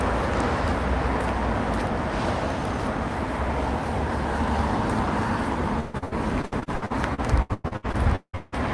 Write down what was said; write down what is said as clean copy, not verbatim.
(no speech)